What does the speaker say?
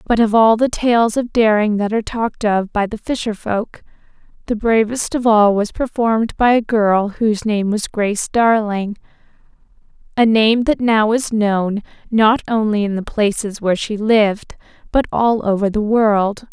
But of all the tales of daring that are talked of by the fisher folk, the bravest of all was performed by a girl whose name was Grace Darling, a name that now is known not only in the places where she lived, but all over the world.